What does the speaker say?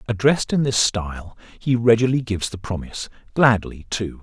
Addressed in this style, he readily gives the promise, gladly too.